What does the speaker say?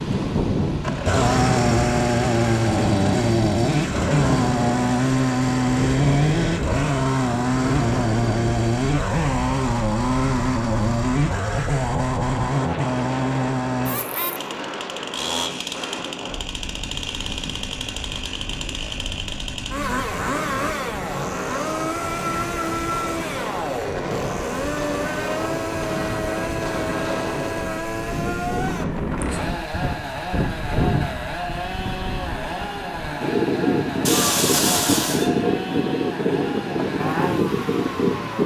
(no speech)